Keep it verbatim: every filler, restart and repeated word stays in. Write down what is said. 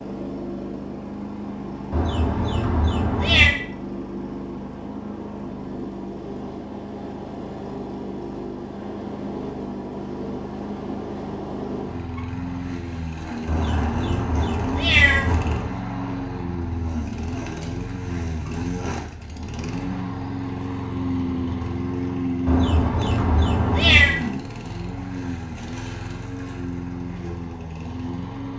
(no speech)